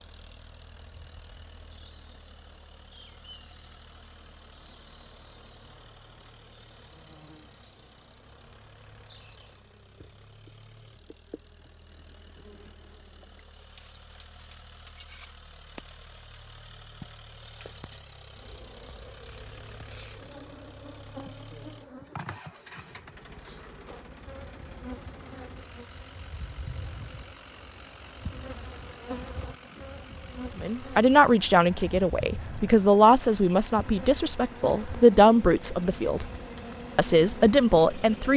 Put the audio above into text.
I did not reach down and kick it away, because the law says we must not be disrespectful to the dumb brutes of the field. Us is a dimple and 3